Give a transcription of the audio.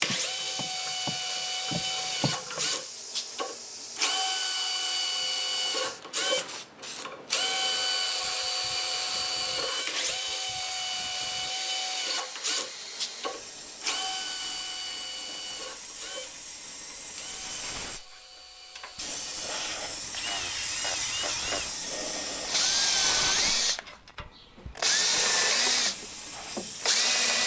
(no speech)